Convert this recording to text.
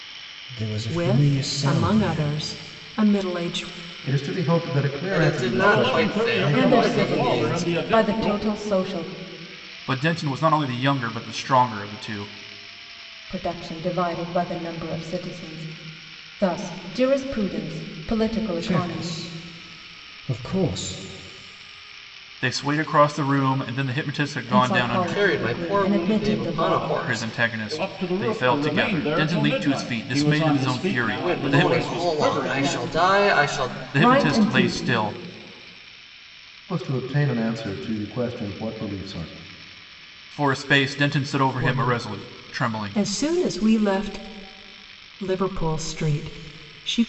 There was a familiar sound. Among others, a middle-aged. It is to be hoped that a clear answer did not quite fail. And their civilians by the total social. But Denton was not only the younger but the stronger of the two. Production divided by the number of citizens. Thus, jurisprudence, political economy. Of course. They swayed across the room, and then the hypnotist had gone down under his antagonist. They fell together. Denton leaped to his feet, dismayed in his own fury. But the hypnotist lay still. Was to obtain an answer to the question of what beliefs are. For a space, Denton stood over him irresolute, trembling. As soon as we left Liverpool Street, she